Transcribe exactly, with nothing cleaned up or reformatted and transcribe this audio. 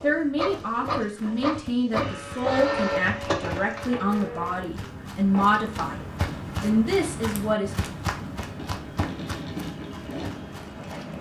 There are many authors who maintain that the soul can act directly on the body and modify it. And this is what is